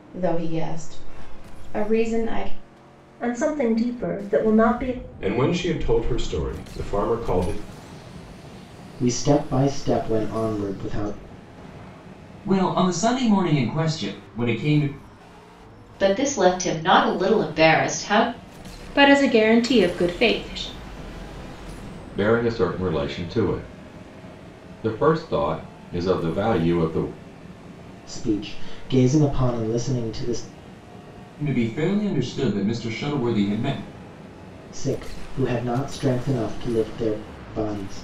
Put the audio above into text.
though he guessed. A reason and something deeper that will not be... And when she had told her story, the farmer called it... We step by step went onward without... Well, on the Sunday morning in question, when it came to... But this left him not a little embarrassed, but as a guarantee of good faith. Bearing a certain relation to it. The first thought is of the value of the... Speech, gazing upon and listening to this... To be fairly understood that Mr. Shuttleworthy had met... Sick, who had not strength enough to lift their bodies.